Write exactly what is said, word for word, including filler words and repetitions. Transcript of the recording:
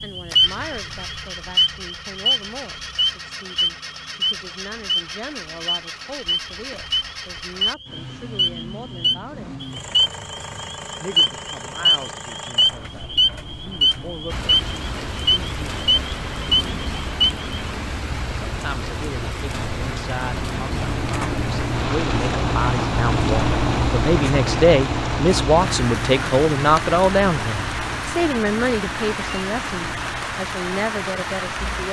And one admires that sort of explanation all the more, said Stephen, because his manners in general are rather cold and severe. There's nothing sugary and maudlin about it. Niggas would come miles to get Jim told about it. He was more looked at. Sometimes I really like getting on the inside and talk about the problems and really make the bodies count water. But maybe next day, Miss Watson would take hold and knock it all down again. Saving my money to pay for some lessons. I shall never get a better situation.